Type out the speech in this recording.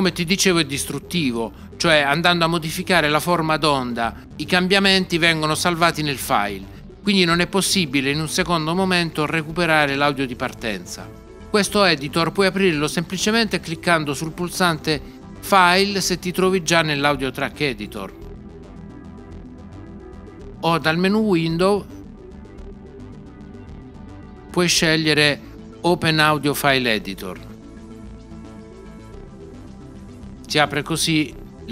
Come ti dicevo, è distruttivo, cioè andando a modificare la forma d'onda, i cambiamenti vengono salvati nel file, quindi non è possibile in un secondo momento recuperare l'audio di partenza. Questo editor puoi aprirlo semplicemente cliccando sul pulsante File se ti trovi già nell'Audio Track Editor. O dal menu Window puoi scegliere Open Audio File Editor. Si apre così